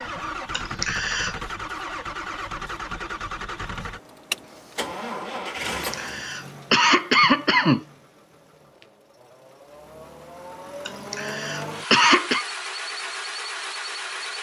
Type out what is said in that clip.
(no speech)